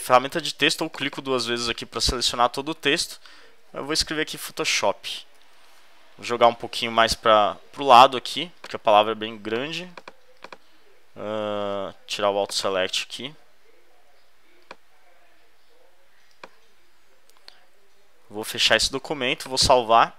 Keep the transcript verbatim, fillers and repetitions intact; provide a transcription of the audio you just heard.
ferramenta de texto, eu clico duas vezes aqui para selecionar todo o texto. Eu vou escrever aqui Photoshop. Vou jogar um pouquinho mais para o lado aqui, porque a palavra é bem grande. Uh, tirar o Auto Select aqui. Vou fechar esse documento, vou salvar.